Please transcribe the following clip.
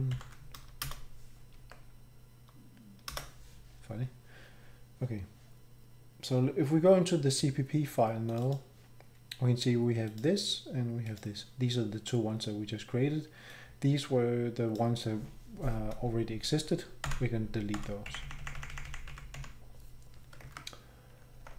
Funny. Okay, so if we go into the CPP file now, we can see we have this and we have this. These are the two ones that we just created. These were the ones that already existed. We can delete those.